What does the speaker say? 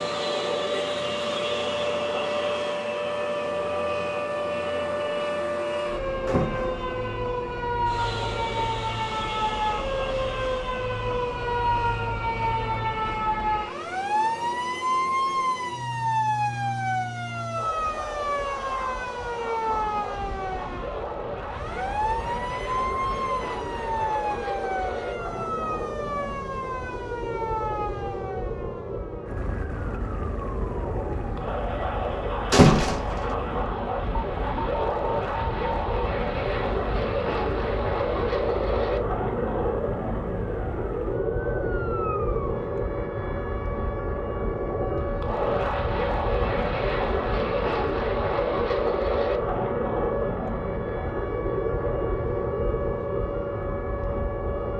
(no speech)